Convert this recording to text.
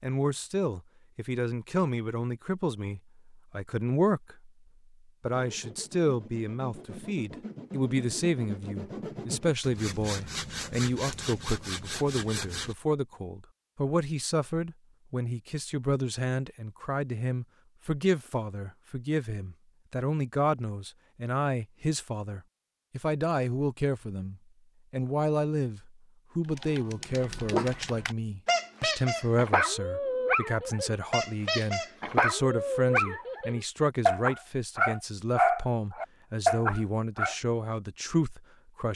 And worse still, if he doesn't kill me but only cripples me, I couldn't work. But I should still be a mouth to feed. It would be the saving of you, especially of your boy, and you ought to go quickly, before the winter, before the cold. For what he suffered, when he kissed your brother's hand and cried to him, 'Forgive, Father, forgive him,' that only God knows, and I, his father. If I die, who will care for them? And while I live, who but they will care for a wretch like me?" "Him forever, sir," the captain said hotly again, with a sort of frenzy, and he struck his right fist against his left palm, as though he wanted to show how the truth